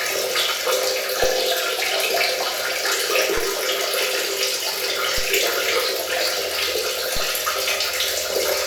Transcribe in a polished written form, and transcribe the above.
(no speech)